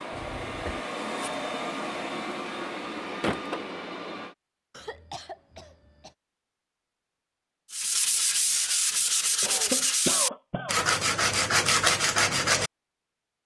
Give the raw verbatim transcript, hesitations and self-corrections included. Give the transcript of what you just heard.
(no speech)